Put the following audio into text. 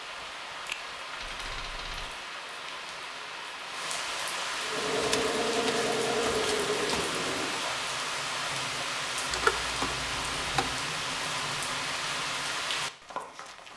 (no speech)